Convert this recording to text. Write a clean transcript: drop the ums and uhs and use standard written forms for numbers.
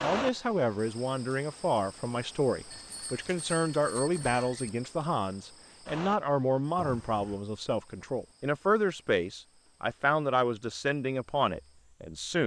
All this, however, is wandering afar from my story, which concerns our early battles against the Hans, and not our more modern problems of self-control. In a further space, I found that I was descending upon it, and soon